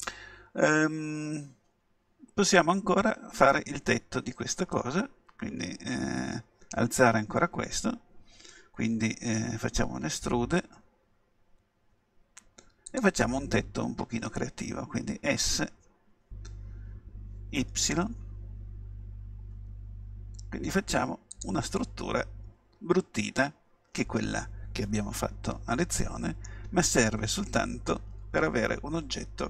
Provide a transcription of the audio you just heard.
Possiamo ancora fare il tetto di questa cosa, quindi alzare ancora questo, quindi facciamo un estrude e facciamo un tetto un pochino creativo, quindi S, Y, quindi facciamo una struttura bruttita che è quella che abbiamo fatto a lezione, ma serve soltanto per avere un oggetto